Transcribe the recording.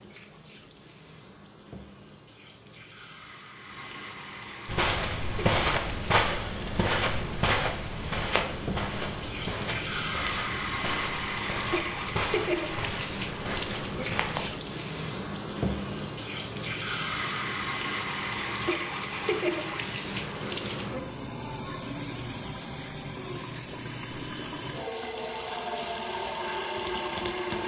(no speech)